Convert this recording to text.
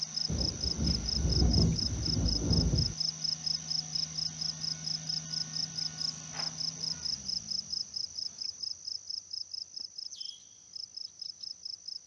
(no speech)